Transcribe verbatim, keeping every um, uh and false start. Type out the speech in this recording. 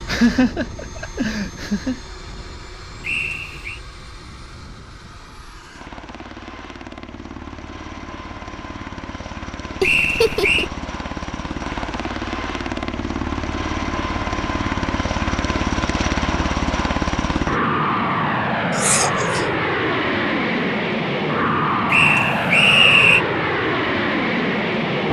(no speech)